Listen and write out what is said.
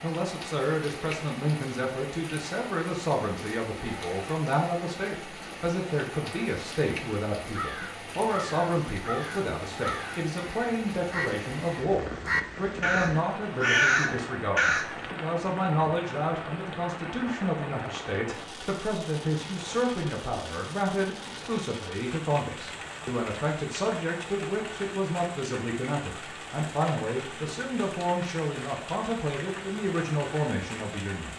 Unless absurd is President Lincoln's effort to dissever the sovereignty of the people from that of the state, as if there could be a state without people, or a sovereign people without a state. It is a plain declaration of war, which I am not at liberty to disregard, because of my knowledge that, under the Constitution of the United States, the President is usurping a power granted exclusively to Congress, to an affected subject with which it was not visibly connected, and finally, assumed a form surely not contemplated in the original formation of the Union.